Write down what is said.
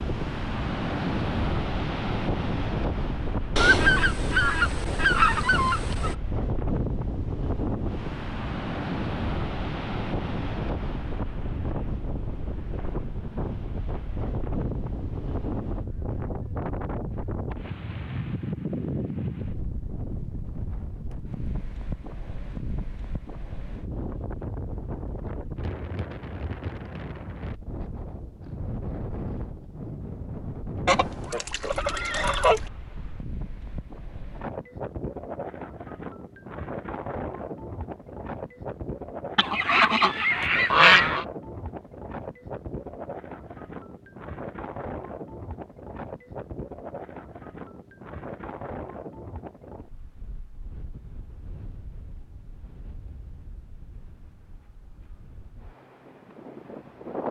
(no speech)